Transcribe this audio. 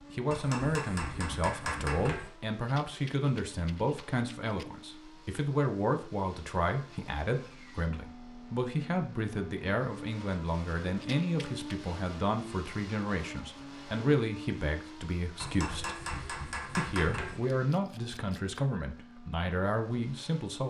He was an American himself, after all, and perhaps he could understand both kinds of eloquence. If it were worthwhile to try, he added, grimly. But he had breathed the air of England longer than any of his people had done for 3 generations, and really he begged to be excused. Here, we are not this country's government, neither are we simple soldiers.